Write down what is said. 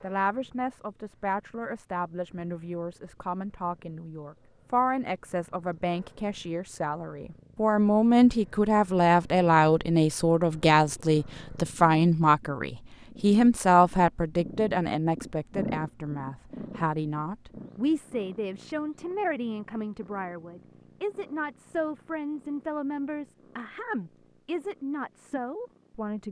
The lavishness of this bachelor establishment of yours is common talk in New York, far in excess of a bank cashier's salary. For a moment he could have laughed aloud in a sort of ghastly, defiant mockery. He himself had predicted an unexpected aftermath, had he not? We say they have shown temerity in coming to Briarwood. Is it not so, friends and fellow members? Ahem! Is it not so? Wanted to